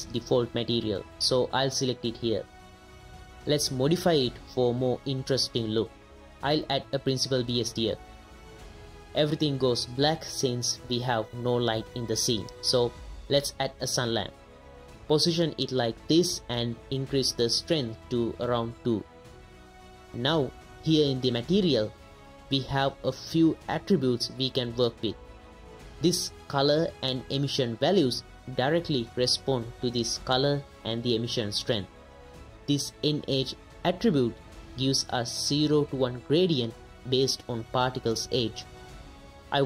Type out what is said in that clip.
default material, so I'll select it here. Let's modify it for a more interesting look. I'll add a principal BSDF. Everything goes black since we have no light in the scene, so let's add a sun lamp. Position it like this and increase the strength to around 2. Now here in the material, we have a few attributes we can work with. This color and emission values directly respond to this color and the emission strength. This NH attribute gives us 0 to 1 gradient based on particle's age. I